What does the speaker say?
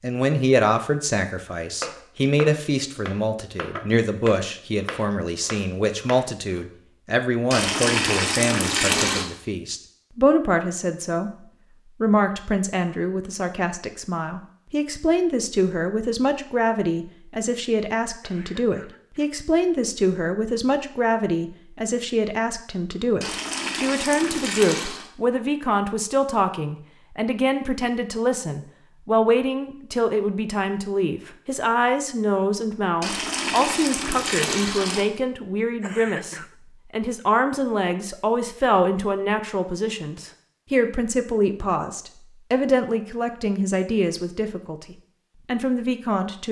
And when he had offered sacrifice, he made a feast for the multitude, near the bush he had formerly seen, which multitude, every one according to their families, partook of the feast. Bonaparte has said so, remarked Prince Andrew with a sarcastic smile. He explained this to her with as much gravity as if she had asked him to do it. She returned to the group, where the Vicomte was still talking, and again pretended to listen, while waiting till it would be time to leave. His eyes, nose, and mouth all seemed puckered into a vacant, wearied grimace, and his arms and legs always fell into unnatural positions. Here Prince Hippolyte paused, evidently collecting his ideas with difficulty, and from the Vicomte to